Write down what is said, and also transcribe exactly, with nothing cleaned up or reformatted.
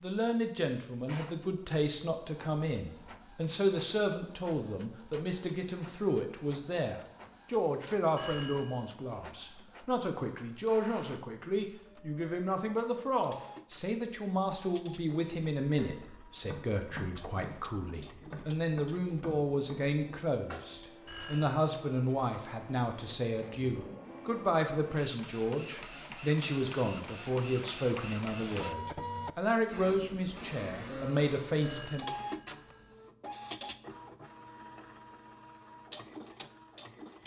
The learned gentleman had the good taste not to come in, and so the servant told them that Mister Gitemthruet was there. George, fill our friend Ormond's glass. Not so quickly, George, not so quickly. You give him nothing but the froth. Say that your master will be with him in a minute, said Gertrude quite coolly. And then the room door was again closed, and the husband and wife had now to say adieu. Goodbye for the present, George. Then she was gone before he had spoken another word. Alaric rose from his chair and made a faint attempt.